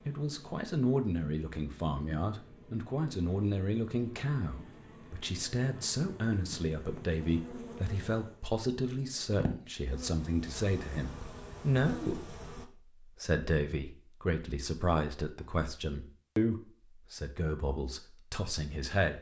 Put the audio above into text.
It was quite an ordinary-looking farmyard, and quite an ordinary-looking cow, but she stared so earnestly up at Davy that he felt positively certain she had something to say to him. "No," said Davy, greatly surprised at the question. "No," said Gobobbles, tossing his head.